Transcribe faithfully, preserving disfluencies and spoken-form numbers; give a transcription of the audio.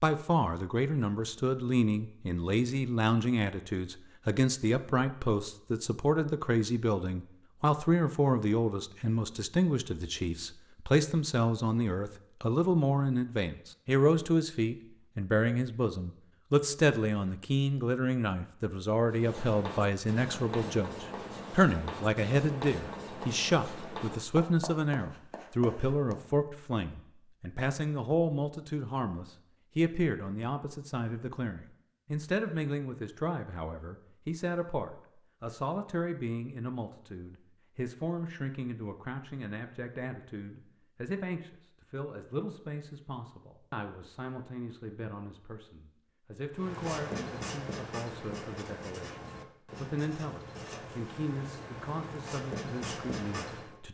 By far the greater number stood leaning in lazy, lounging attitudes against the upright posts that supported the crazy building, while three or four of the oldest and most distinguished of the chiefs placed themselves on the earth a little more in advance. He rose to his feet, and baring his bosom, looked steadily on the keen, glittering knife that was already upheld by his inexorable judge. Turning like a headed deer, he shot with the swiftness of an arrow through a pillar of forked flame, and passing the whole multitude harmless, he appeared on the opposite side of the clearing. Instead of mingling with his tribe, however, he sat apart, a solitary being in a multitude, his form shrinking into a crouching and abject attitude, as if anxious to fill as little space as possible. I was simultaneously bent on his person, as if to inquire into the falsehood of the declaration, with an intelligence and keenness that caused the subject of his scrutiny